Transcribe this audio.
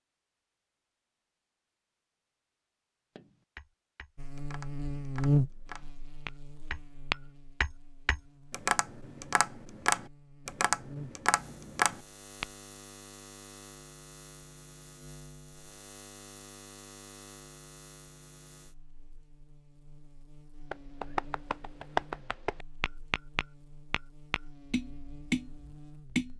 (no speech)